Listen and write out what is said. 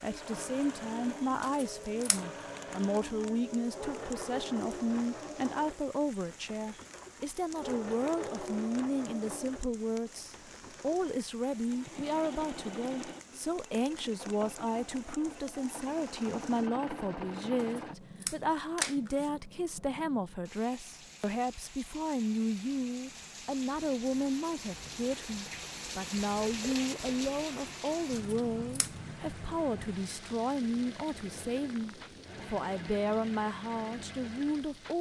At the same time, my eyes failed me. A mortal weakness took possession of me, and I fell over a chair. Is there not a world of meaning in the simple words? All is ready, we are about to go. So anxious was I to prove the sincerity of my love for Brigitte, that I hardly dared kiss the hem of her dress. Perhaps before I knew you, another woman might have cured me. But now you, alone of all the world, have power to destroy me or to save me. For I bear on my heart the wound of all